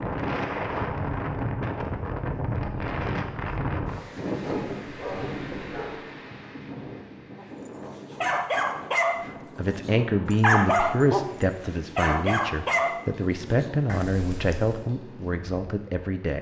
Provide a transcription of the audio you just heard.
of its anchor being in the purest depths of his fine nature, that the respect and honour in which I held him were exalted every day.